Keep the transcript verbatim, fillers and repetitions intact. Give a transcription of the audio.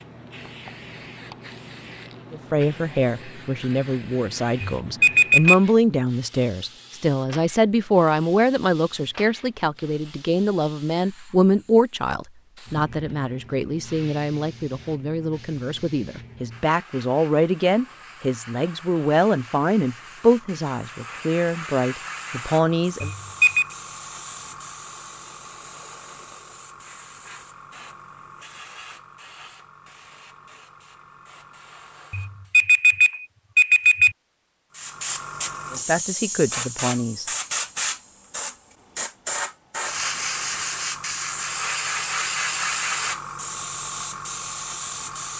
The fray of her hair, for she never wore side combs, and mumbling down the stairs. Still, as I said before, I am aware that my looks are scarcely calculated to gain the love of man, woman, or child. Not that it matters greatly, seeing that I am likely to hold very little converse with either. His back was all right again, his legs were well and fine, and both his eyes were clear and bright. The Pawnees and as fast as he could to the Pawnees.